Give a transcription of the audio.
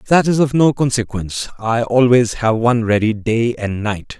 That is of no consequence. I always have one ready day and night.